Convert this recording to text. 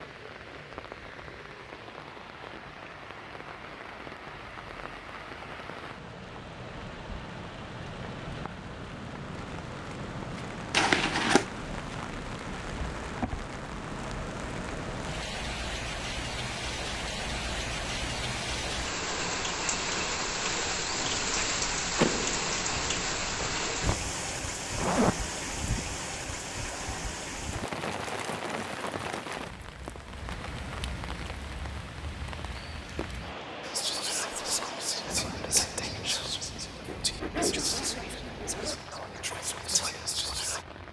(no speech)